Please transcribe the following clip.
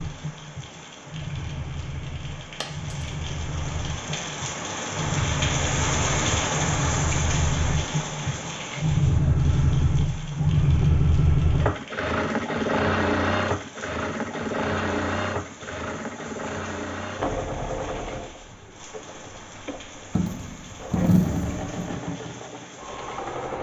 (no speech)